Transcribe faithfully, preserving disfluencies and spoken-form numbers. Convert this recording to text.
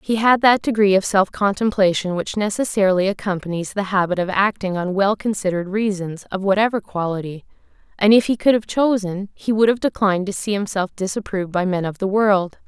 He had that degree of self-contemplation which necessarily accompanies the habit of acting on well-considered reasons of whatever quality, and if he could have chosen, he would have declined to see himself disapproved by men of the world.